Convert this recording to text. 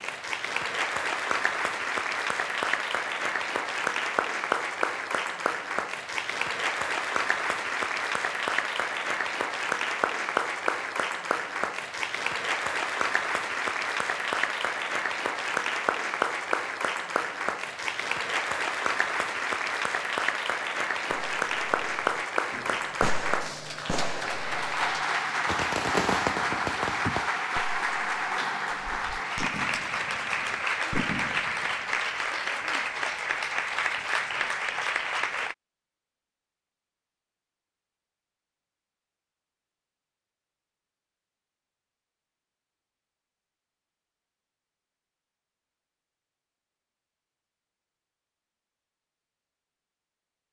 (no speech)